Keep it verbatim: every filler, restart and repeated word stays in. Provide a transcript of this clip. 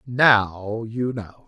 Now you know.